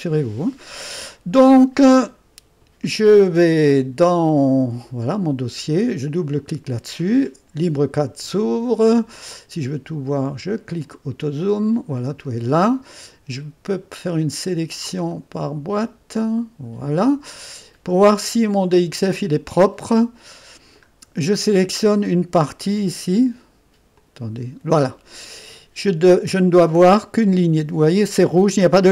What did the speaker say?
Rassurez-vous. Donc, je vais dans voilà, mon dossier, je double-clique là-dessus, LibreCAD s'ouvre. Si je veux tout voir, je clique AutoZoom, voilà, tout est là. Je peux faire une sélection par boîte, voilà. Pour voir si mon DXF il est propre, je sélectionne une partie ici. Attendez, voilà. Je ne dois voir qu'une ligne. Vous voyez, c'est rouge, il n'y a pas de